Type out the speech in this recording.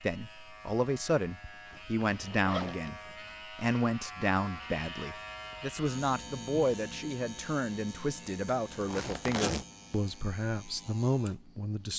Then, all of a sudden, he went down again, and went down badly. This was not the boy that she had turned and twisted about her little finger. It was perhaps the moment when the